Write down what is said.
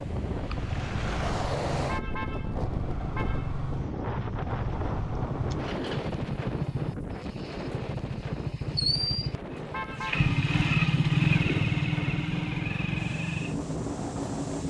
(no speech)